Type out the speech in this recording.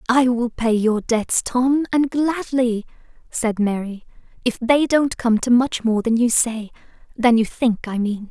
"I will pay your debts, Tom, and gladly," said Mary, "if they don't come to much more than you say, than you think, I mean."